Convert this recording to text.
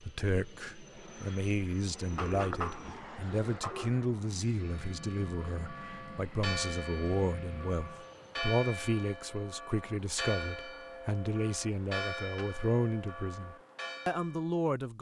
The Turk, amazed and delighted, endeavored to kindle the zeal of his deliverer by promises of reward and wealth. The plot of Felix was quickly discovered, and De Lacy and Agatha were thrown into prison. I am the Lord of God.